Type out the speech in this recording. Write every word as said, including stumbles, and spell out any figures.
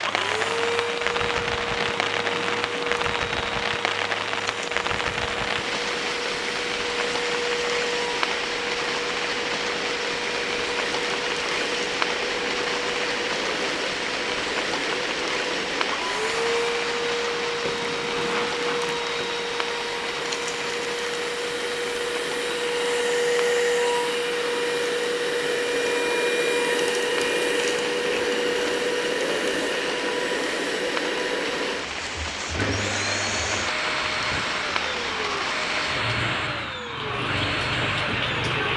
(no speech)